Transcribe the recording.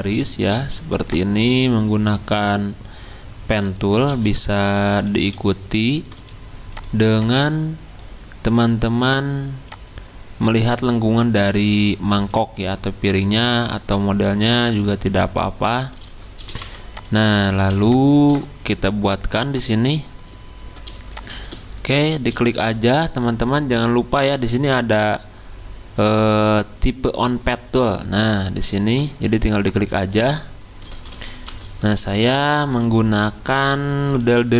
garis ya, seperti ini. Menggunakan pen tool bisa diikuti dengan teman-teman melihat lengkungan dari mangkok ya, atau piringnya, atau modelnya juga tidak apa-apa. Nah, lalu kita buatkan di sini. Oke, diklik aja teman-teman. Jangan lupa ya, di sini ada tipe on pad tool. Nah, di sini jadi tinggal diklik aja. Nah, saya menggunakan model